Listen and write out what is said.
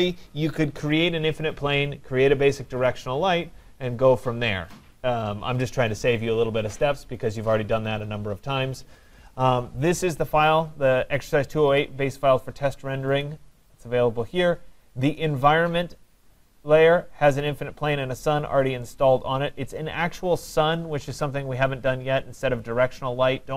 you could create an infinite plane, create a basic directional light, and go from there. I'm just trying to save you a little bit of steps because you've already done that a number of times. This is the file, the exercise 208 base file for test rendering. It's available here. The environment layer has an infinite plane and a sun already installed on it. It's an actual sun, which is something we haven't done yet. Instead of directional light, don't